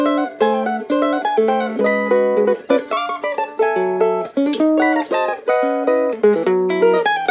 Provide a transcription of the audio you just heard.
(no speech)